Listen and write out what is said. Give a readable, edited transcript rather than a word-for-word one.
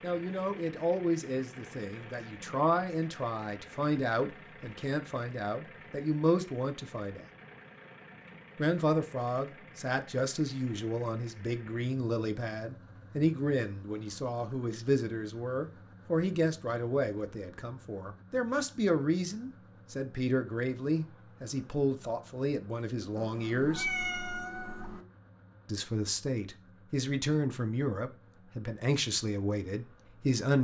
Now, you know, it always is the thing that you try and try to find out and can't find out that you most want to find out. Grandfather Frog sat just as usual on his big green lily pad, and he grinned when he saw who his visitors were, for he guessed right away what they had come for. "There must be a reason," said Peter gravely, as he pulled thoughtfully at one of his long ears. This is for the state. His return from Europe had been anxiously awaited. His